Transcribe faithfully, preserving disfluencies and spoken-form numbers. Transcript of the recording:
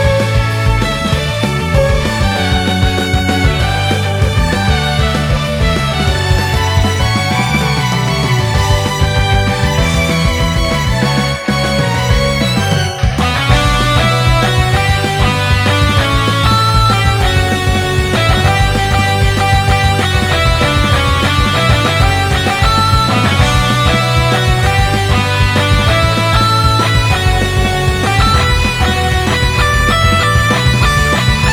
(no speech)